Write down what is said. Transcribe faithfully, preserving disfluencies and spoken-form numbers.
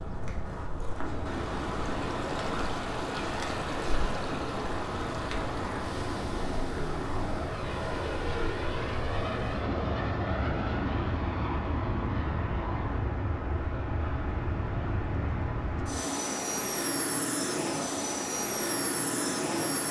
(no speech)